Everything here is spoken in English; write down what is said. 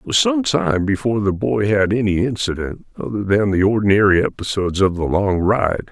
Some time before the boy had any incident, other than the ordinary episodes of the long ride,